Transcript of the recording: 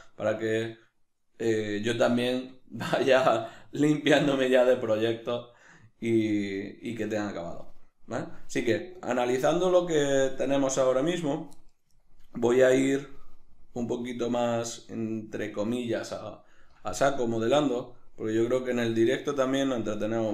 para que yo también vaya limpiándome ya de proyectos y que tengan acabado, ¿vale? Así que, analizando lo que tenemos ahora mismo, voy a ir un poquito más, entre comillas, a saco modelando, porque yo creo que en el directo también nos entretenemos